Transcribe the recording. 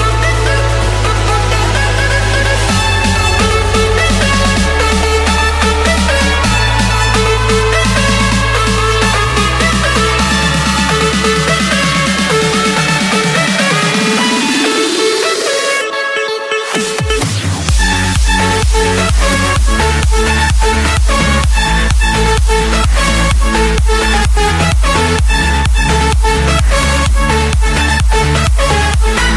(no speech)